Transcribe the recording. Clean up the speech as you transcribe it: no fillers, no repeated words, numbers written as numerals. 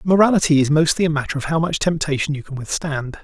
Morality is mostly a matter of how much temptation you can withstand.